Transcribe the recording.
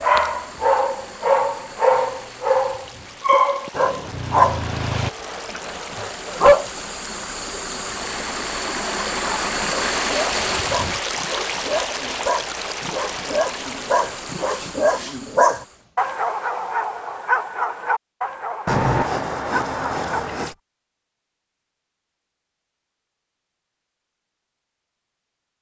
(no speech)